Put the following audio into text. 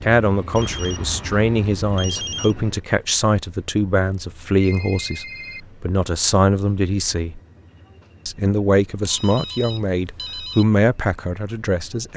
Cad, on the contrary, was straining his eyes, hoping to catch sight of the two bands of fleeing horses, but not a sign of them did he see. In the wake of a smart young maid whom Mayor Packard had addressed as